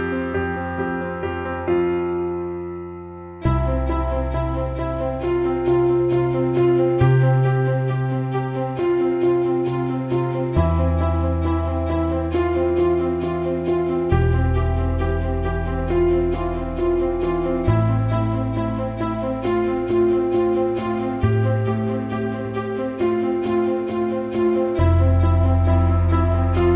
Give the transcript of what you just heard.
(no speech)